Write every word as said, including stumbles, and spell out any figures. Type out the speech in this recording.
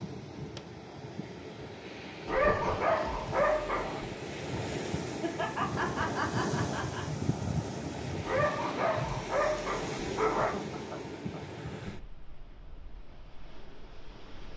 (no speech)